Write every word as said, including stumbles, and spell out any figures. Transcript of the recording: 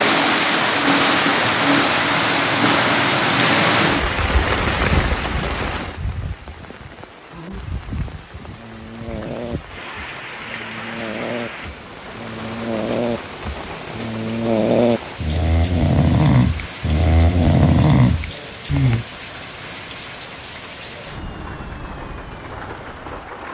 (no speech)